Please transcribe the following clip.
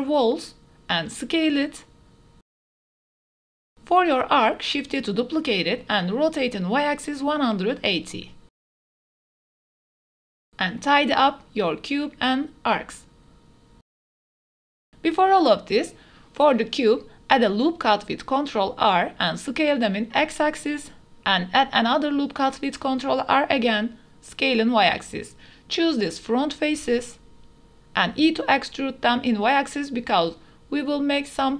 walls and scale it. For your arc, Shift U to duplicate it and rotate in y-axis 180. And tidy up your cube and arcs. Before all of this, for the cube, add a loop cut with Ctrl R and scale them in x-axis, and add another loop cut with Ctrl R again, scale in y-axis. Choose these front faces and E to extrude them in y-axis because we will make some